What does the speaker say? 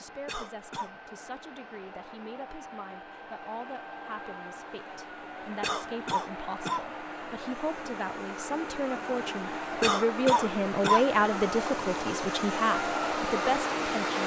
despair possessed him to such a degree that he made up his mind that all that happened was fate, and that escape was impossible. But he hoped devoutly some turn of fortune would reveal to him a way out of the difficulties which he had, with the best intentions,